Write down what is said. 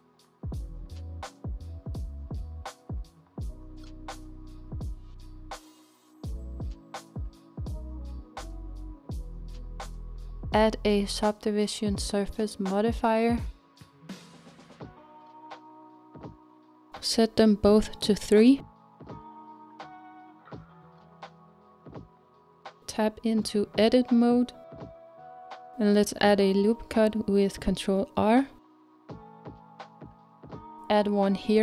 Add a subdivision surface modifier. Set them both to 3. Tap into edit mode. And let's add a loop cut with Ctrl R. Add one here.